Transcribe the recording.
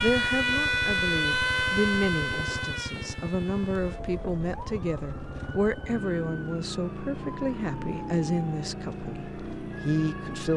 There have not, I believe, been many instances of a number of people met together where everyone was so perfectly happy as in this couple. He could fill